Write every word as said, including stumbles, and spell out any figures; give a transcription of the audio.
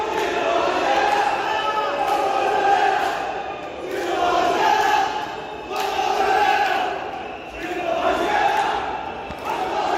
(no speech)